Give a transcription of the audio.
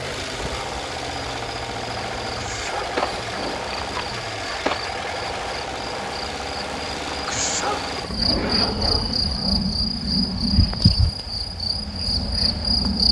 (no speech)